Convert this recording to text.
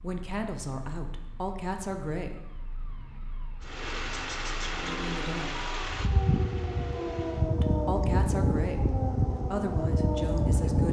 When candles are out, all cats are gray. All cats are gray. Otherwise, Joan is as good